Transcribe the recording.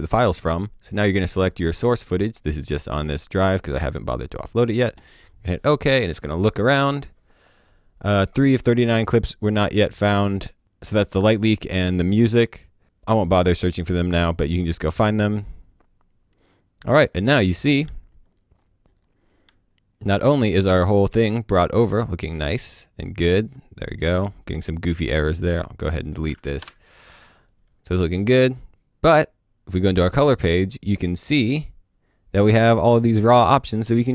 the files from. So now you're going to select your source footage. This is just on this drive because I haven't bothered to offload it yet. And hit OK, and it's going to look around. 3 of 39 clips were not yet found. So that's the light leak and the music. I won't bother searching for them now, but you can just go find them. All right, and now you see, not only is our whole thing brought over looking nice and good. There we go. Getting some goofy errors there. I'll go ahead and delete this. So it's looking good. But if we go into our color page, you can see that we have all of these raw options that we can